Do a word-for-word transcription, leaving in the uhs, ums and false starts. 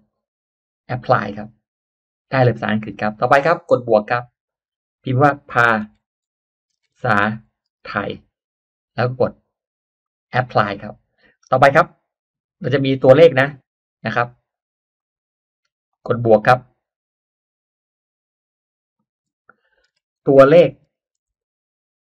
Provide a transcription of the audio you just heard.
apply ครับได้เลยภาษาอังกฤษครับต่อไปครับกดบวกครับพิมพ์ว่าภาษาไทยแล้วกด apply ครับต่อไปครับเราจะมีตัวเลขนะนะครับกดบวกครับตัวเลข